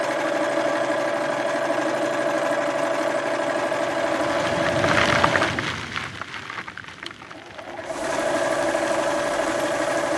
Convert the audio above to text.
(no speech)